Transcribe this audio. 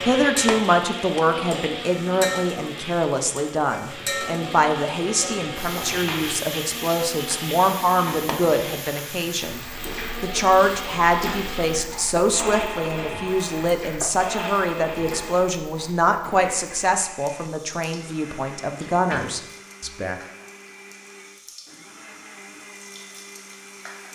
Hitherto, much of the work had been ignorantly and carelessly done, and by the hasty and premature use of explosives, more harm than good had been occasioned. The charge had to be placed so swiftly and the fuse lit in such a hurry that the explosion was not quite successful from the trained viewpoint of the gunners. It's back.